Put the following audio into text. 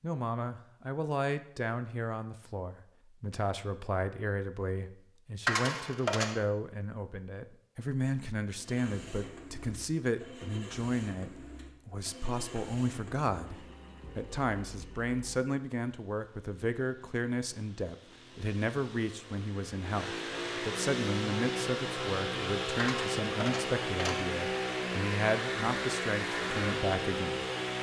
"No, Mama, I will lie down here on the floor," Natasha replied irritably, and she went to the window and opened it. Every man can understand it, but to conceive it and enjoin it was possible only for God. At times, his brain suddenly began to work with a vigor, clearness, and depth it had never reached when he was in health. But suddenly, in the midst of its work, it would turn to some unexpected idea, and he had not the strength to turn it back again.